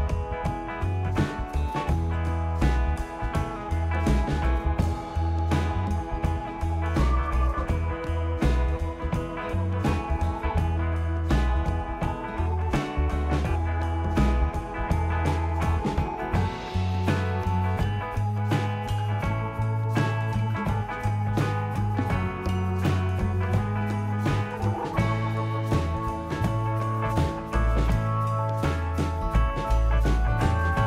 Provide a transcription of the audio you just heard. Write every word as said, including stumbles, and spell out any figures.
(no speech)